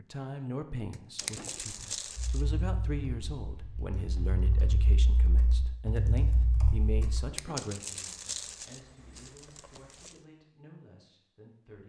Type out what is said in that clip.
time nor pains with his pupils. He was about 3 years old when his learned education commenced, and at length he made such progress as to be able to articulate no less than 30